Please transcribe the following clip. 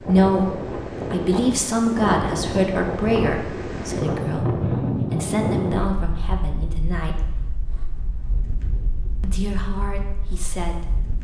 "No, I believe some god has heard our prayer," said the girl, "and sent them down from heaven in the night." "Dear heart," he said,